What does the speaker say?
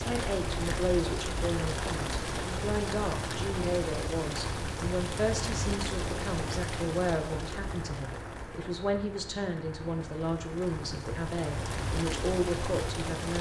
I ached from the blows which had fallen upon it. It was growing dark, June knew where it was, and when first he seems to have become exactly aware of what had happened to him, it was when he was turned into one of the larger rooms of the Abbaye, in which all were put who had